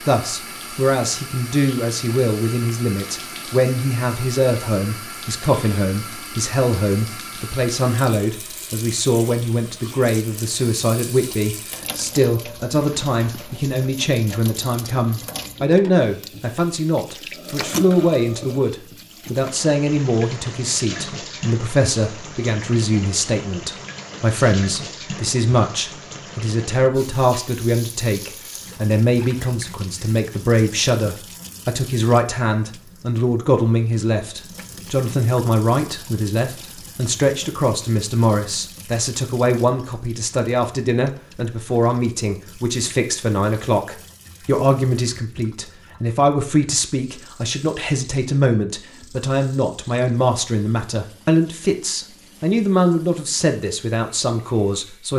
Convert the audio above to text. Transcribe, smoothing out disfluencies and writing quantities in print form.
Thus, whereas he can do as he will within his limit, when he have his earth home, his coffin home, his hell home, the place unhallowed, as we saw when he went to the grave of the suicide at Whitby, still, at other time, he can only change when the time come. I don't know, I fancy not, for it flew away into the wood. Without saying any more, he took his seat, and the Professor began to resume his statement. My friends, this is much. It is a terrible task that we undertake, and there may be consequence to make the brave shudder. I took his right hand, and Lord Godalming his left. Jonathan held my right with his left, and stretched across to Mr. Morris. Thessa took away one copy to study after dinner and before our meeting, which is fixed for 9 o'clock. Your argument is complete, and if I were free to speak, I should not hesitate a moment, but I am not my own master in the matter. Silent fits. I knew the man would not have said this without some cause, so